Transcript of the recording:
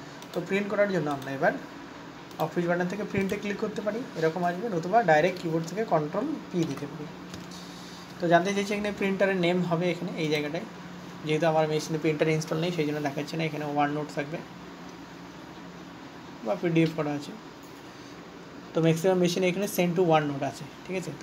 তো প্রিন্ট করার জন্য আমরা এবার অফিস বাটন থেকে প্রিন্টে ক্লিক করতে পারি, এরকম আসবে, নতুবা ডাইরেক্ট কিবোর্ড থেকে কন্ট্রোল পি দিতে পারি। তো জানতে চাইছি এখানে প্রিন্টারের নেম হবে এখানে এই জায়গাটায়, যেহেতু আমার মেশিনে প্রিন্টার ইনস্টল নেই সেই জন্য দেখাচ্ছে না, এখানে OneNote থাকবে বা PDF করা আছে। তো ম্যাক্সিমাম মেশিনে এখানে সেন্ড টু OneNote আছে, ঠিক আছে।